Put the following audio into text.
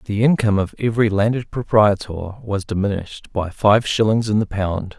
The income of every landed proprietor was diminished by 5 shillings in the pound.